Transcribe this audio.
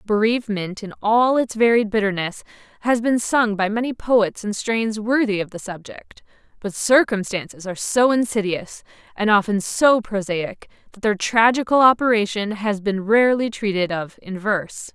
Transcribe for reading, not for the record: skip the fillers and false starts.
Bereavement, in all its varied bitterness, has been sung by many poets in strains worthy of the subject. But circumstances are so insidious, and often so prosaic, that their tragical operation has been rarely treated of in verse.